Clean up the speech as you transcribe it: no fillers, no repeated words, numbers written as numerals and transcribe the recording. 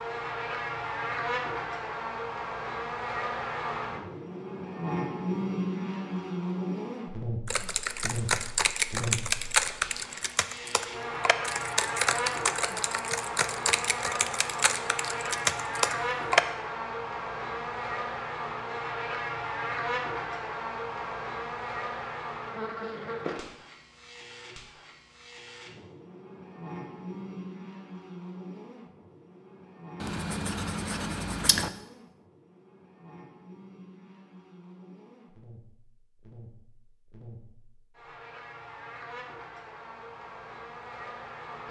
(no speech)